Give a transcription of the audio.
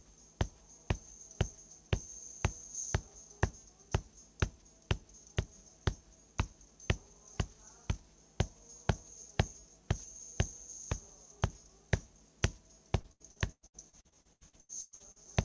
(no speech)